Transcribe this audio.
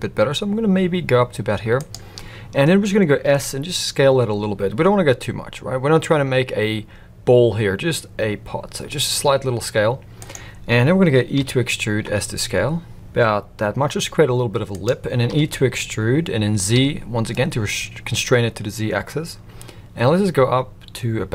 bit better. So I'm going to maybe go up to about here. And then we're just going to go S and just scale it a little bit. We don't want to go too much, right? We're not trying to make a ball here, just a pot. So just a slight little scale. And then we're going to go E to extrude, S to scale. About that much, just create a little bit of a lip, and then E to extrude, and then Z once again to constrain it to the Z axis. And let's just go up to about